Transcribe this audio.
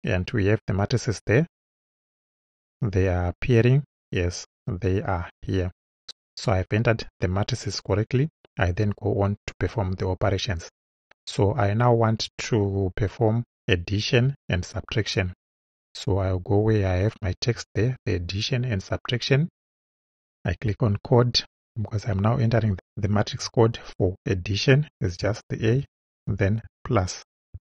and we have the matrices there. They are appearing. Yes, they are here. So I've entered the matrices correctly. I then go on to perform the operations. So I now want to perform addition and subtraction. So I'll go where I have my text there, the addition and subtraction. I click on code because I'm now entering the matrix code for addition. It's just the A, then plus.